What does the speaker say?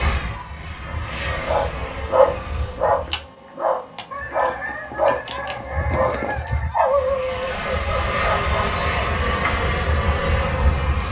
(no speech)